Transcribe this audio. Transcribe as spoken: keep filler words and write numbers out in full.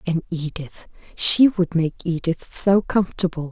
and Edith. She would make Edith so comfortable.